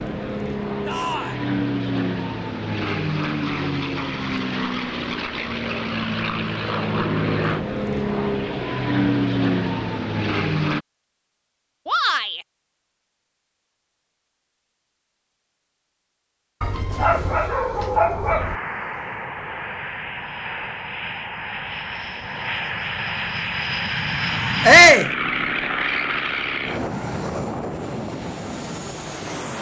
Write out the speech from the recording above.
Why? Hey!